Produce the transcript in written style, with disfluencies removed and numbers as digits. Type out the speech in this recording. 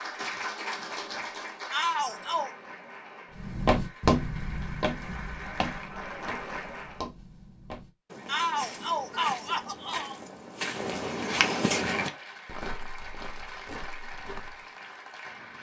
Ow! Oh! Ow! Oh! Ow! Ow! Oh!